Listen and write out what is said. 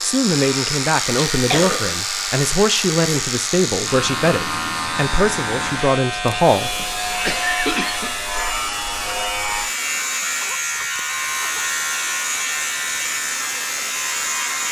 Soon the maiden came back and opened the door for him, and his horse she led into the stable, where she fed it, and Percival she brought into the hall.